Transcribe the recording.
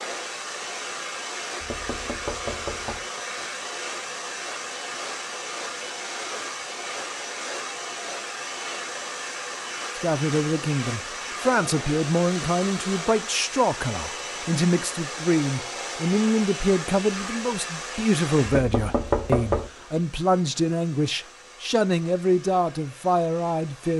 Scattered over the kingdom, France appeared more inclined into a bright straw colour, intermixed with green, and England appeared covered with the most beautiful verdure, and plunged in anguish, shunning every dart of fire-eyed fear.